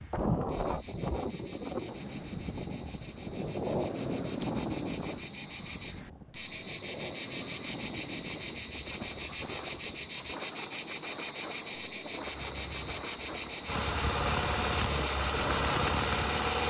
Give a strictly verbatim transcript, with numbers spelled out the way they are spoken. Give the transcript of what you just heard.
(no speech)